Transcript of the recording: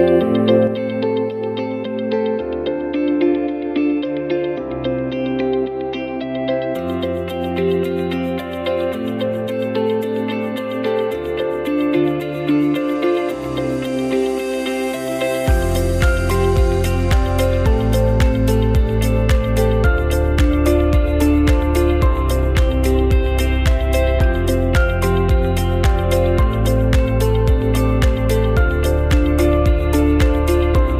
(no speech)